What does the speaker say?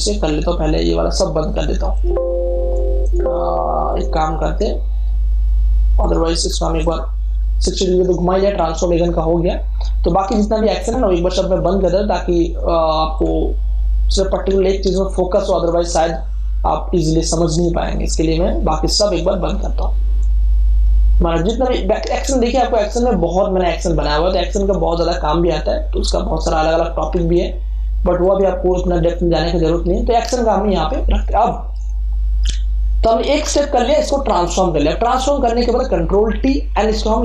से कर लेता हूँ, पहले ये वाला सब बंद कर देता हूँ। एक काम करते, अदरवाइज इसको हम एक बार 60 डिग्री तो घुमा जाए, ट्रांसफॉर्मेशन का हो गया। तो बाकी जितना भी एक्शन है ना एक बार सब मैं बंद कर देता ताकि आपको सिर्फ पर्टिकुलर एक चीज में फोकस हो, अदरवाइज शायद आप इजीली समझ नहीं पाएंगे। इसके लिए मैं बाकी सब एक बार बंद करता हूँ। हमारा जितना भी एक्शन देखिए, आपको एक्शन में बहुत मैंने एक्शन बनाया हुआ है, तो एक्शन का बहुत ज्यादा काम भी आता है, तो उसका बहुत सारा अलग अलग टॉपिक भी है, बट वो भी आपको इतना डेप्थ में जाने की जरूरत नहीं है। तो एक्शन का हम यहाँ पे रखते हैं। अब तो हमने एक स्टेप कर लिया, इसको ट्रांसफॉर्म कर लिया। ट्रांसफॉर्म करने के बाद कंट्रोल T एंड इसको हम